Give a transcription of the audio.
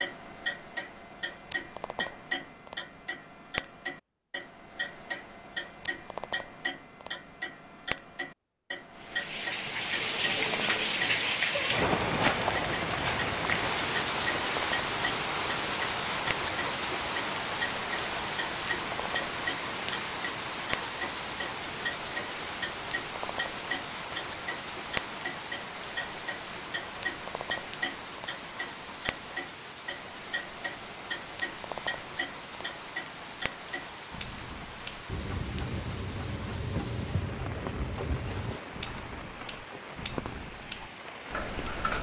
(no speech)